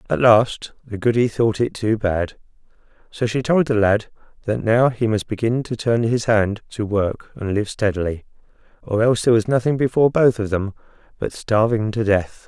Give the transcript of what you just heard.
At last the goody thought it too bad, so she told the lad that now he must begin to turn his hand to work and live steadily, or else there was nothing before both of them but starving to death.